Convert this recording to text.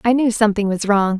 I knew something was wrong.